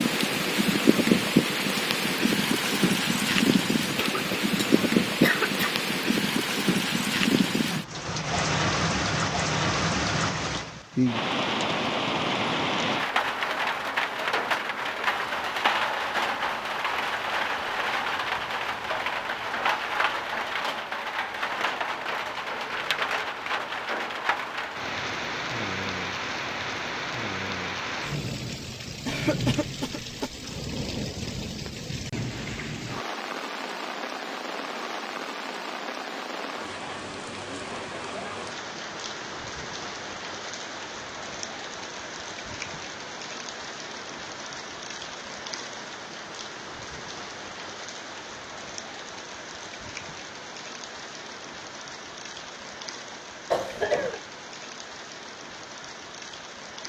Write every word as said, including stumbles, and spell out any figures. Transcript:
(no speech)